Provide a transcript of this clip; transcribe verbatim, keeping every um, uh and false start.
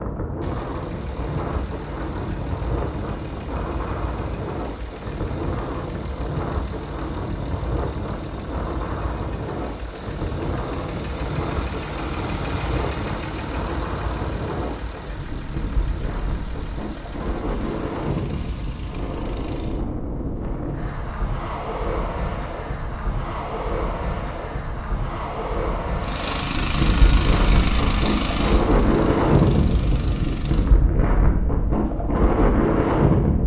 (no speech)